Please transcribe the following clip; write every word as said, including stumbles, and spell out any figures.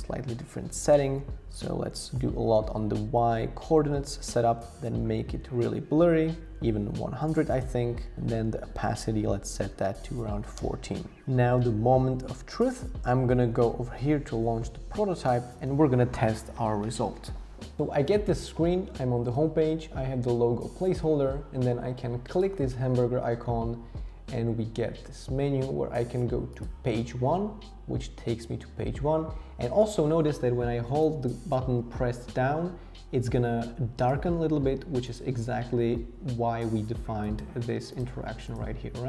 slightly different setting. So let's do a lot on the Y coordinates setup, then make it really blurry, even one hundred I think, and then the opacity, let's set that to around fourteen. Now the moment of truth, I'm gonna go over here to launch the prototype and we're gonna test our result. So I get this screen, I'm on the home page, I have the logo placeholder, and then I can click this hamburger icon and we get this menu where I can go to page one, which takes me to page one. And also notice that when I hold the button pressed down, it's gonna darken a little bit, which is exactly why we defined this interaction right here, right?